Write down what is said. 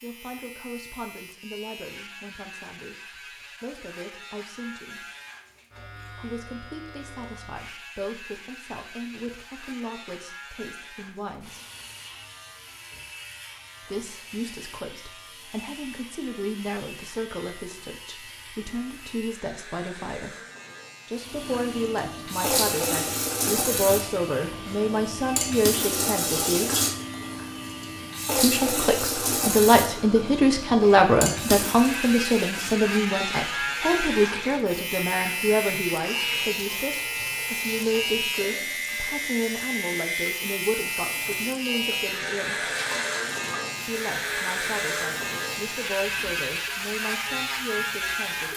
You'll find your correspondence in the library, went on Sanders. Most of it I've seen to. He was completely satisfied, both with himself and with Captain Lockwood's taste in wines. This Eustace closed, and having considerably narrowed the circle of his search, returned to his desk by the fire. Just before he left, my father said, "Mr. Bolsover, may my son here shake hands with you?" 2 sharp clicks, and the light in the hideous candelabra that hung from the ceiling suddenly went out. Terribly careless of the man, whoever he was, said Eustace, as he removed his screw, packing an animal like this in a wooden box with no means of getting in. He left, my father said, "Mr. Bolsover, may my son here shake hands with